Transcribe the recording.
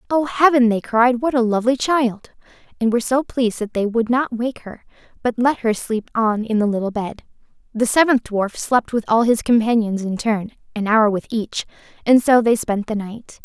"Oh, heaven!" they cried, "what a lovely child!" and were so pleased that they would not wake her, but let her sleep on in the little bed. The 7th dwarf slept with all his companions in turn, an hour with each, and so they spent the night.